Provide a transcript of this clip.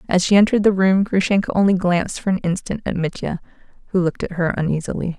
As she entered the room, Grushenka only glanced for an instant at Mitya, who looked at her uneasily.